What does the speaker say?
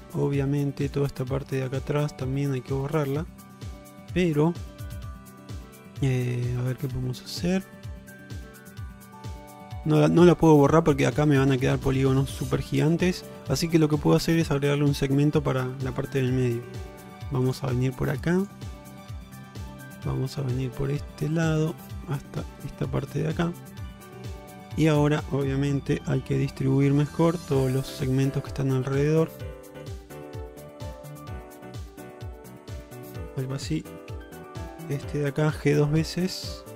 Obviamente toda esta parte de acá atrás también hay que borrarla, pero a ver qué podemos hacer. No la puedo borrar porque acá me van a quedar polígonos super gigantes, así que lo que puedo hacer es agregarle un segmento para la parte del medio. Vamos a venir por acá, vamos a venir por este lado hasta esta parte de acá, y ahora obviamente hay que distribuir mejor todos los segmentos que están alrededor, algo así. Este de acá G 2 veces,